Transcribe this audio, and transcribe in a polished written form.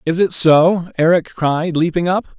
"Is it so?" Eric cried, leaping up.